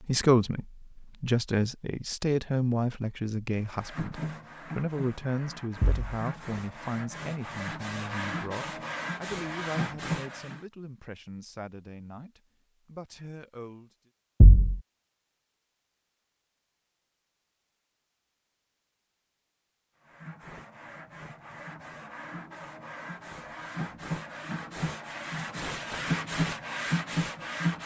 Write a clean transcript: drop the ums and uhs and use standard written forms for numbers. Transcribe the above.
He scolds me, just as a stay-at-home wife lectures a gay husband. Whenever he returns to his better half when he finds anything funny brought, I believe I had made some little impression Saturday night, but her old...